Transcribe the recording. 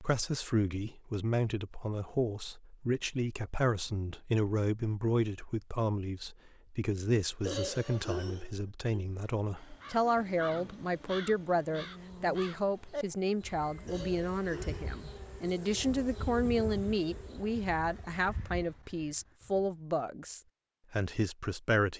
Crassus Frugi was mounted upon a horse richly caparisoned in a robe embroidered with palm leaves, because this was the second time of his obtaining that honor. Tell our herald, my poor dear brother, that we hope his name child will be an honor to him. In addition to the cornmeal and meat, we had a half pint of peas full of bugs. And his prosperity